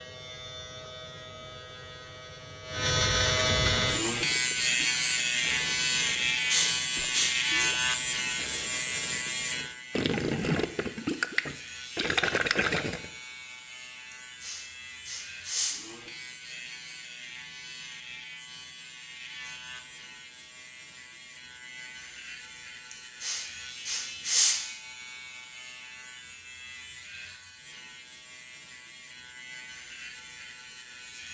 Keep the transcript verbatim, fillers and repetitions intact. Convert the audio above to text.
(no speech)